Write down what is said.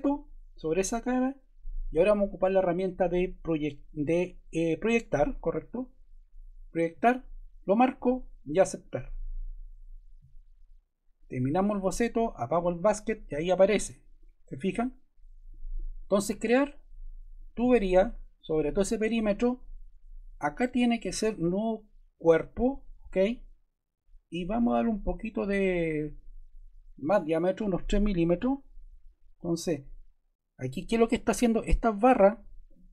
sobre esa cara, y ahora vamos a ocupar la herramienta de proyectar, correcto, proyectar, lo marco y aceptar. Terminamos el boceto, apago el basket y ahí aparece, ¿se fijan? Entonces crear tubería sobre todo ese perímetro, acá tiene que ser nuevo cuerpo, ok, y vamos a darle un poquito de más diámetro, unos 3 milímetros. Entonces aquí, ¿qué es lo que está haciendo? Estas barras